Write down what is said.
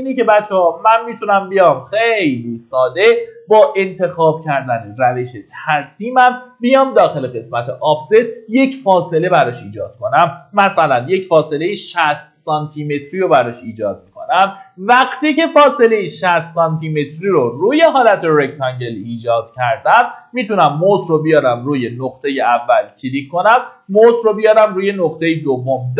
اینی که بچه‌ها من میتونم بیام خیلی ساده با انتخاب کردن روش ترسیمم بیام داخل قسمت آفست یک فاصله براش ایجاد کنم. مثلا یک فاصله 60 سانتی متری رو براش ایجاد میکنم. وقتی که فاصله 60 سانتی متری رو روی حالت رکتانگل ایجاد کردم میتونم موس رو بیارم روی نقطه اول کلیک کنم، موس رو بیارم روی نقطه دوم